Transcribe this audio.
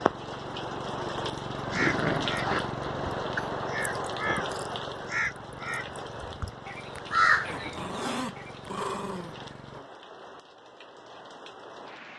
(no speech)